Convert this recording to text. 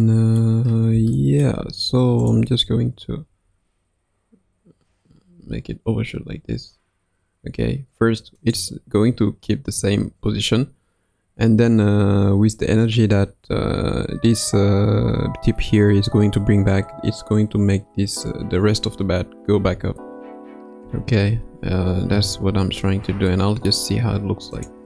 Yeah, so I'm just going to make it overshoot like this. Okay, first it's going to keep the same position, and then with the energy that this tip here is going to bring back, it's going to make this the rest of the bat go back up. Okay, that's what I'm trying to do, and I'll just see how it looks like.